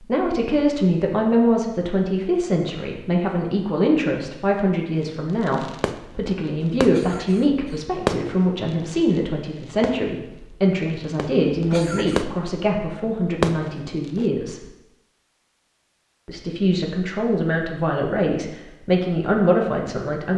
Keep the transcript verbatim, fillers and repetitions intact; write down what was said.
Now it occurs to me that my memoirs of the twenty-fifth century may have an equal interest five hundred years from now, particularly in view of that unique perspective from which I have seen the twenty-fifth century, entering it as I did in one leap across a gap of four hundred ninety-two years. This diffused a controlled amount of violet rays, making the unmodified sunlight